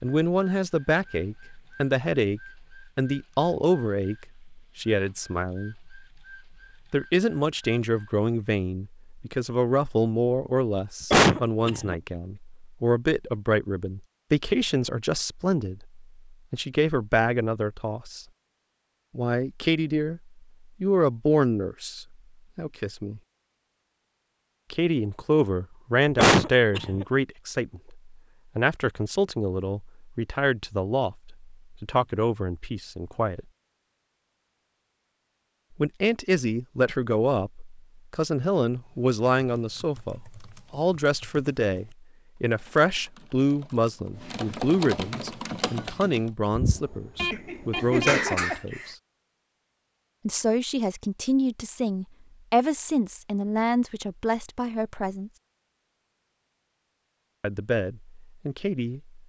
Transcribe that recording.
And when one has the backache, and the headache, and the all-over ache," she added, smiling, "there isn't much danger of growing vain because of a ruffle more or less on one's nightgown, or a bit of bright ribbon. Vacations are just splendid," and she gave her bag another toss. "Why, Katy dear, you are a born nurse. Now kiss me." Katy and Clover ran downstairs in great excitement, and after consulting a little, retired to the loft to talk it over in peace and quiet. When Aunt Izzie let her go up, Cousin Helen was lying on the sofa, all dressed for the day, in a fresh blue muslin with blue ribbons and cunning bronze slippers with rosettes on the toes. And so she has continued to sing ever since in the lands which are blessed by her presence. At the bed, and Katy